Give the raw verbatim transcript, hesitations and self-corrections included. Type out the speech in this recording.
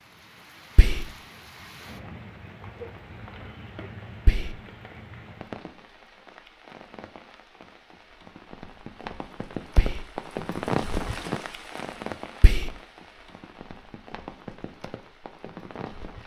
(no speech)